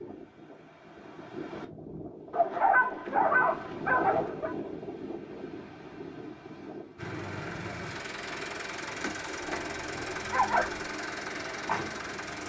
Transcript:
(no speech)